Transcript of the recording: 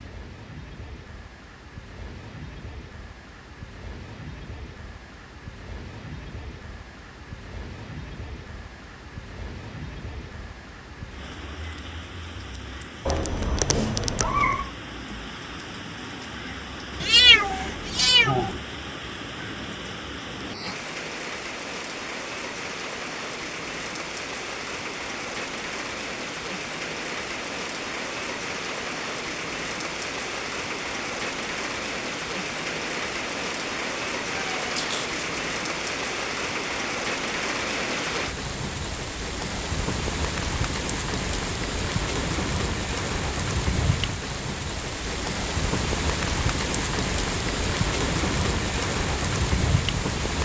(no speech)